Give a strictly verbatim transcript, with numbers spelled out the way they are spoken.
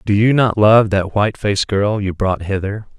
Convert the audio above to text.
Do you not love that white-faced girl you brought hither?